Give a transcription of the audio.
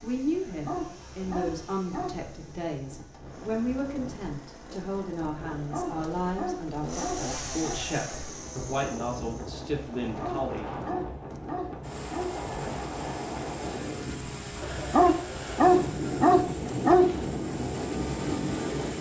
We knew him in those unprotected days when we were content to hold in our hands our lives and our prospects. Or Shep, the white-nozzled, stiff-limbed collie.